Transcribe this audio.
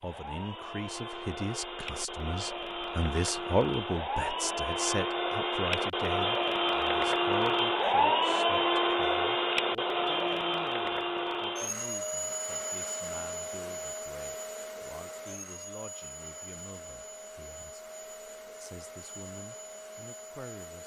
of an increase of hideous customers, and this horrible bedstead set upright again, and this horrible court swept clean. What do you know of the movements of this man Gilverthwaite whilst he was lodging with your mother? He asked. Says this woman in a querulous